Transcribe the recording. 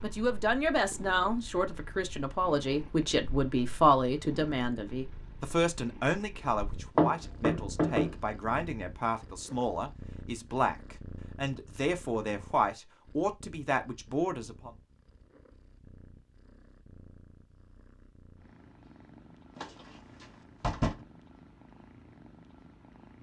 But you have done your best now, short of a Christian apology, which it would be folly to demand of you. The first and only colour which white metals take by grinding their particles smaller is black, and therefore their white ought to be that which borders upon...